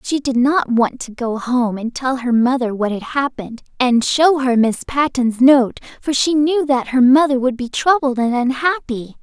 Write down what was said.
She did not want to go home and tell her mother what had happened and show her Miss Patten's note, for she knew that her mother would be troubled and unhappy.